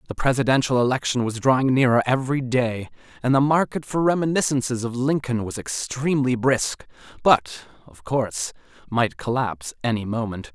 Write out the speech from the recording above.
The presidential election was drawing nearer every day, and the market for reminiscences of Lincoln was extremely brisk, but, of course, might collapse any moment.